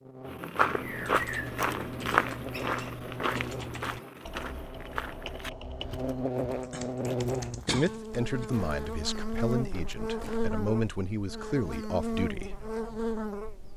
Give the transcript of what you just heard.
Smith entered the mind of his Capellan agent at a moment when he was clearly off duty.